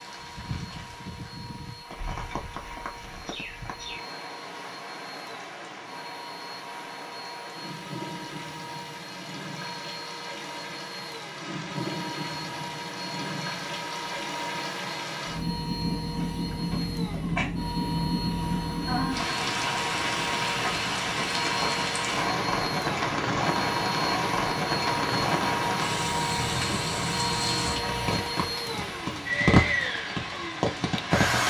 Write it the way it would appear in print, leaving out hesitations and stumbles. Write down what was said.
(no speech)